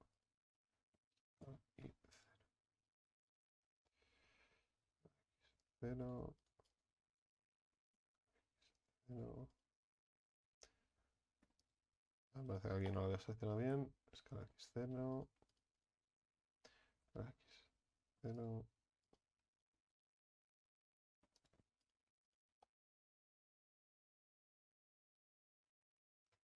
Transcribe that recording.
0, 0. Me parece que aquí no lo había seleccionado bien. Escala X0. X0.